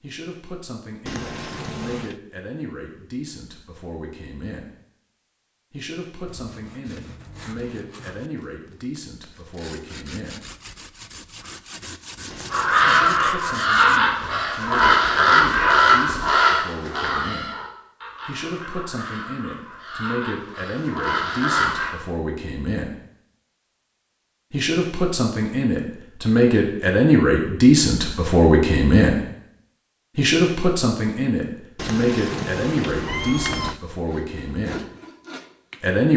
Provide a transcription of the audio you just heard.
He should have put something in it to make it, at any rate, decent before we came in. He should have put something in it to make it, at any rate, decent before we came in. He should have put something in it to make it, at any rate, decent before we came in. He should have put something in it to make it, at any rate, decent before we came in. He should have put something in it to make it, at any rate, decent before we came in. He should have put something in it to make it, at any rate, decent before we came in. At any